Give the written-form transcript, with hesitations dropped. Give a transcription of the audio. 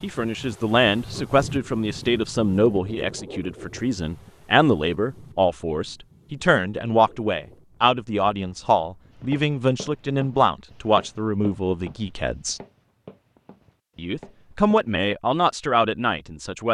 He furnishes the land, sequestered from the estate of some noble he executed for treason, and the labor, all forced. He turned and walked away, out of the audience hall, leaving von Schlichten and Blount to watch the removal of the geekheads. Youth, come what may, I'll not stir out at night in such weather.